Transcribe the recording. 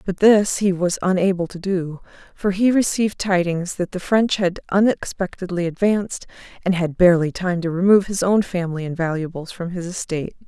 But this he was unable to do, for he received tidings that the French had unexpectedly advanced and had barely time to remove his own family and valuables from his estate.